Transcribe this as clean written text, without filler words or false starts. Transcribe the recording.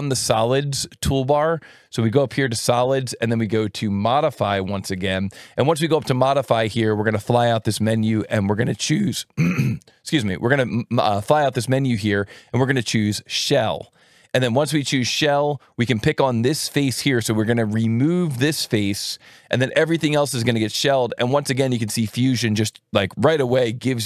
on the solids toolbar. So we go up here to solids, and then we go to modify once again. And once we go up to modify here, we're going to fly out this menu, and we're going to choose, excuse me, we're going to fly out this menu here, and we're going to choose shell. And then once we choose shell, we can pick on this face here. So we're going to remove this face, and then everything else is going to get shelled. And once again, you can see Fusion just like right away gives